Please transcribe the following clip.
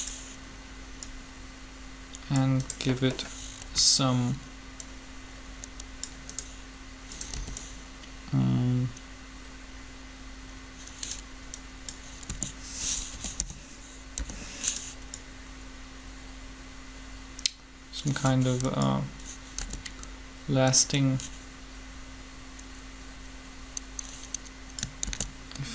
and give it some kind of lasting